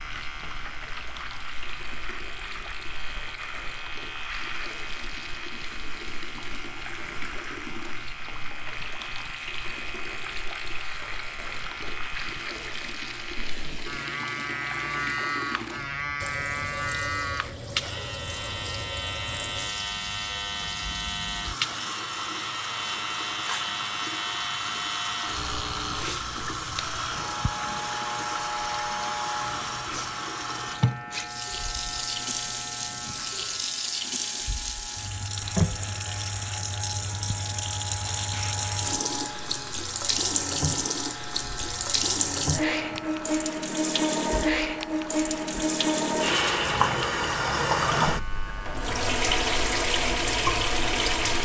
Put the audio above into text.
(no speech)